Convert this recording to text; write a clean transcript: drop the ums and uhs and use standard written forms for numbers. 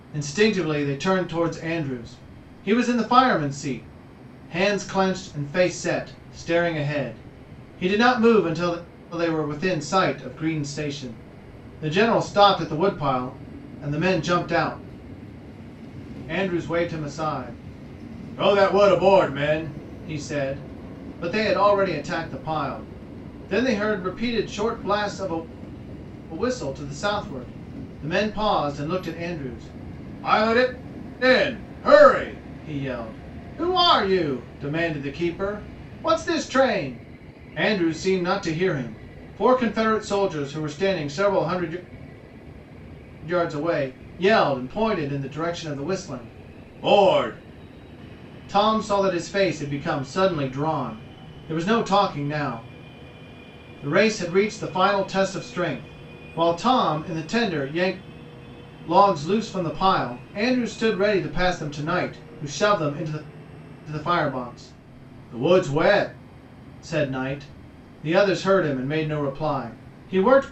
Instinctively they turned towards Andrews. He was in the fireman's seat, hands clenched and face set, staring ahead. He did not move until they were within sight of Green Station. The General stopped at the woodpile, and the men jumped out. Andrews waved him aside. "Throw that wood aboard, men," he said, but they had already attacked the pile. Then they heard repeated short blasts of a whistle to the southward. The men paused and looked at Andrews. "Pilot it in! Hurry!" he yelled. "Who are you?" demanded the keeper. "What's this train?" Andrews seemed not to hear him. 4 Confederate soldiers who were standing several hundred yards away yelled and pointed in the direction of the whistling. "Board!" Tom saw that his face had become suddenly drawn. There was no talking now. The race had reached the final test of strength. While Tom in the tender yanked logs loose from the pile, Andrews stood ready to pass them to Knight, who shoved them into the firebox. "The wood's wet," said Knight. The others heard him and made no reply. He worked